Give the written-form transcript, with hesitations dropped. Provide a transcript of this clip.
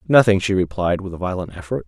"Nothing," she replied with a violent effort.